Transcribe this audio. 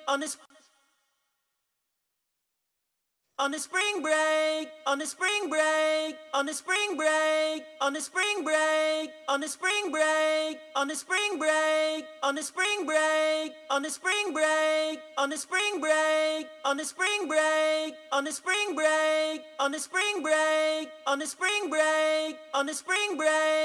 on the spring break, on the spring break, on the spring break, on the spring break, on the spring break, on the spring break, on the spring break, on the spring break, on the spring break, on the spring break, on the spring break, on the spring break, on the spring break, on the spring break.